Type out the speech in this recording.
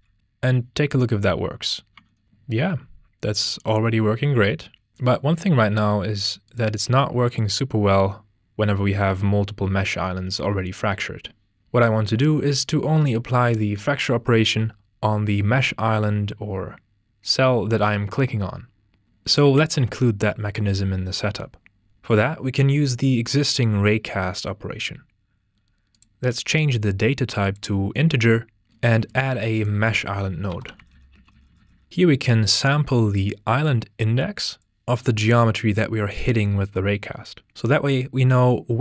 and take a look if that works. Yeah, that's already working great. But one thing right now is that it's not working super well whenever we have multiple mesh islands already fractured. What I want to do is to only apply the fracture operation on the mesh island or cell that I am clicking on. So let's include that mechanism in the setup. For that, we can use the existing raycast operation. Let's change the data type to integer and add a mesh island node. Here we can sample the island index of the geometry that we are hitting with the raycast. So that way we know